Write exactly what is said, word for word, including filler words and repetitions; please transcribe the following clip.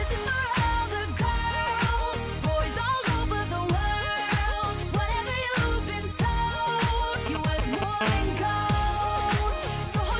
(no speech)